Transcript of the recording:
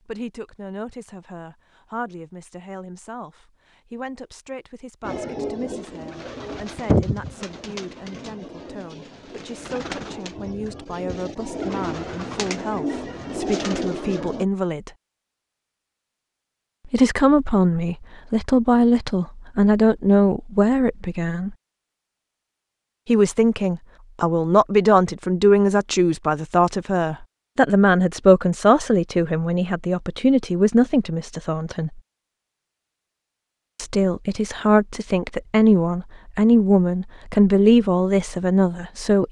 But he took no notice of her, hardly of Mr. Hale himself. He went up straight with his basket to Mrs. Hale, and said in that subdued and gentle tone which is so touching when used by a robust man in full health, speaking to a feeble invalid, "It has come upon me, little by little, and I don't know where it began." He was thinking, "I will not be daunted from doing as I choose by the thought of her." That the man had spoken saucily to him when he had the opportunity was nothing to Mr. Thornton. Still, it is hard to think that anyone, any woman, can believe all this of another so